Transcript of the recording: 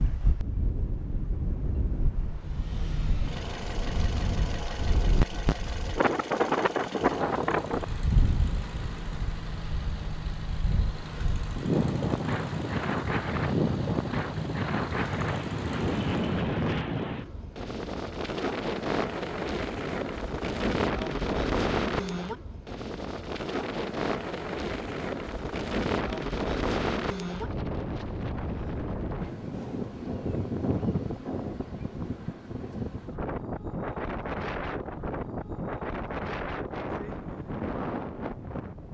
(no speech)